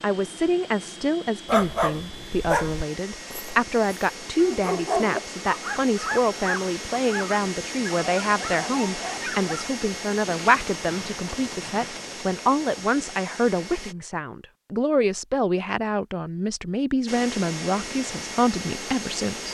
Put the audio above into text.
I was sitting as still as anything, the other related, after I'd got 2 dandy snaps at that funny squirrel family playing around the tree where they have their home, and was hoping for another whack at them to complete the set, when all at once I heard a whipping sound. The glorious spell we had out on Mr. Maybe's ranch among the Rockies has haunted me ever since.